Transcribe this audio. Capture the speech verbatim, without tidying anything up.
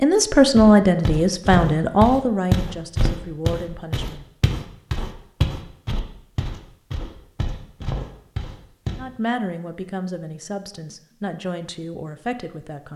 In this personal identity is founded all the right and justice of reward and punishment. Not mattering what becomes of any substance, not joined to or affected with that